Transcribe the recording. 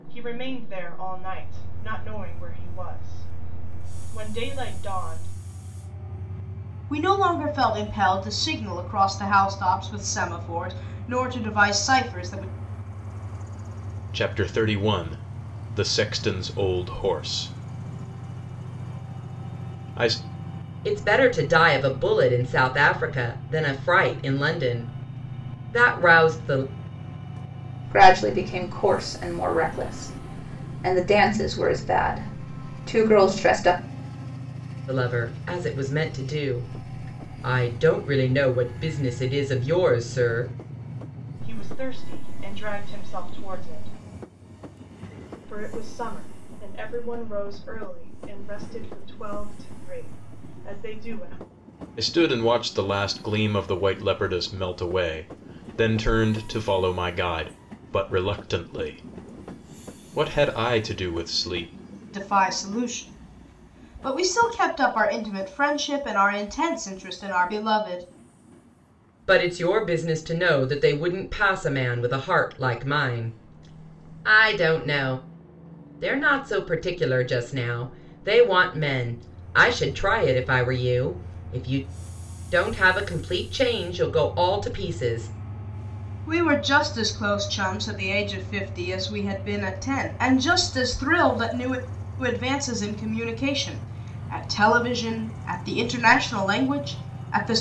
He remained there all night, not knowing where he was. When daylight dawned, we no longer felt impelled to signal across the housetops with semaphores, nor to devise ciphers that would... Chapter 31. The Sexton's Old Horse. It's better to die of a bullet in South Africa than a fright in London. That roused the... gradually became coarse and more reckless, and the dances were as bad. 2 girls dressed up the lever, as it was meant to do. I don't really know what business it is of yours, sir. He was thirsty and dragged himself towards it. For it was summer, and everyone rose early and rested from 12 to 3, as they do in... I stood and watched the last gleam of the white leopardess melt away, then turned to follow my guide, but reluctantly. What had I to do with sleep? Defy solution. But we still kept up our intimate friendship and our intense interest in our beloved. But it's your business to know that they wouldn't pass a man with a heart like mine. I don't know. They're not so particular just now. They want men. I should try it if I were you. If you don't have a complete change, you'll go all to pieces. We were just as close chums at the age of 50 as we had been at 10, and just as thrilled at new advances in communication, at television, at the international language, at the